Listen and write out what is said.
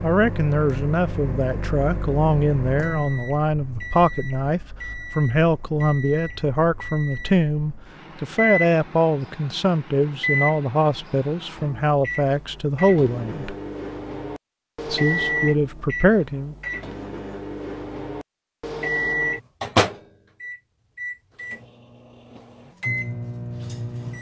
I reckon there's enough of that truck along in there on the line of the pocket knife from Hail Columbia to Hark from the Tomb to fat up all the consumptives in all the hospitals from Halifax to the Holy Land. This would have prepared him.